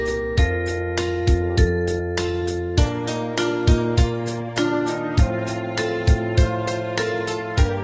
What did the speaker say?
(no speech)